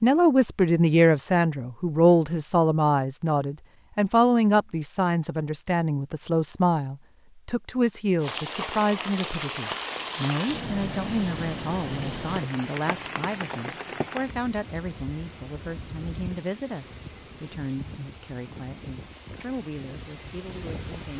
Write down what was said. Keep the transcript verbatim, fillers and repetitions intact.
Nello whispered in the ear of Sandro, who rolled his solemn eyes, nodded, and following up these signs of understanding with a slow smile, took to his heels with surprising rapidity. No, and I don't remember at all when I saw him the last five of them, for I found out everything needful the first time he came to visit us," returned Missus Carey quietly. Colonel Wheeler was feebly lifting things